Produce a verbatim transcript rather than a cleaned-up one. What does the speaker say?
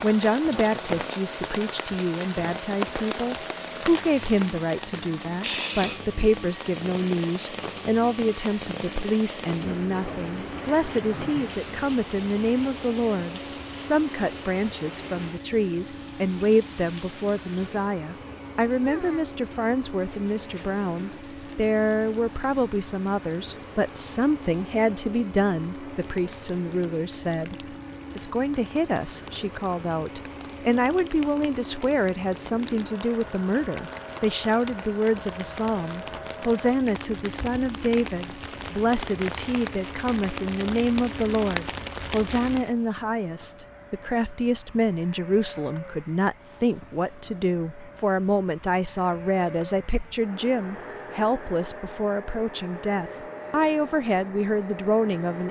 When John the Baptist used to preach to you and baptize people, who gave him the right to do that? But the papers give no news, and all the attempts of the police end in nothing. Blessed is he that cometh in the name of the Lord. Some cut branches from the trees and waved them before the Messiah. I remember Mister Farnsworth and Mister Brown. There were probably some others, but something had to be done, the priests and the rulers said. "It's going to hit us," she called out, and I would be willing to swear it had something to do with the murder. They shouted the words of a psalm, "Hosanna to the Son of David. Blessed is he that cometh in the name of the Lord. Hosanna in the highest." The craftiest men in Jerusalem could not think what to do. For a moment I saw red as I pictured Jim, helpless before approaching death. High overhead we heard the droning of an